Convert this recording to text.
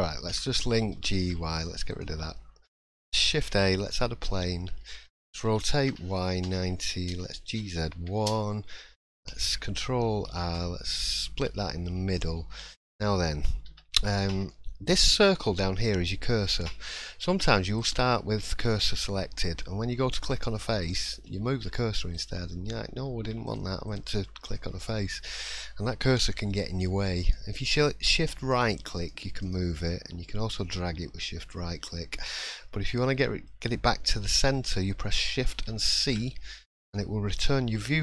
Right, let's just link GUI, let's get rid of that. Shift A, let's add a plane. Let's rotate Y 90, let's GZ1. Let's Control R, let's split that in the middle. Now then, this circle down here is your cursor. Sometimes you'll start with cursor selected, and when you go to click on a face, you move the cursor instead, and you're like, no, I didn't want that, I went to click on a face, and that cursor can get in your way. If you shift right click, you can move it, and you can also drag it with shift right click. But if you want to get it back to the center, you press shift and C, and it will return your view